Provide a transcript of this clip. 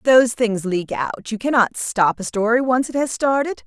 Those things leak out. You cannot stop a story once it has started.